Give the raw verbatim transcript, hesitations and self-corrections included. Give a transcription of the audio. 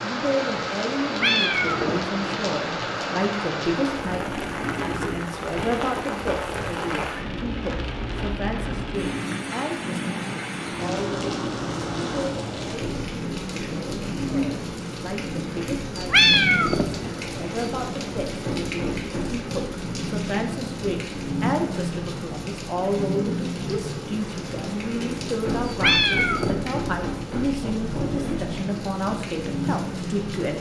Because all you do is to always ensure life's the biggest night accidents were ever about to go everywhere. People, so Francis Drake and business all the way life's the biggest night accidents were ever about to go everywhere. People, so Francis Drake and Christopher Columbus all rode this duty gun really filled our branches at our height museums for discussion upon our state of health due to